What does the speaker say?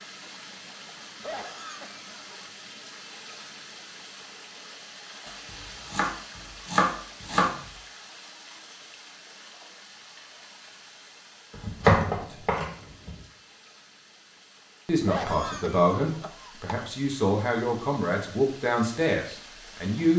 This is not part of the bargain. Perhaps you saw how your comrades walked downstairs, and you